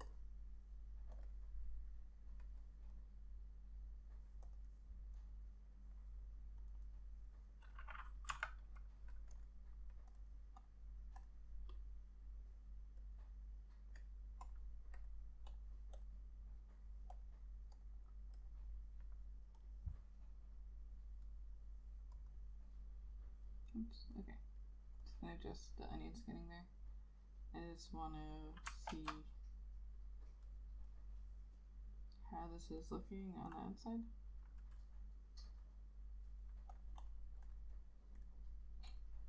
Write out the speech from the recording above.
Oops, okay. So they're just the onions getting there. I just want to see how this is looking on the outside.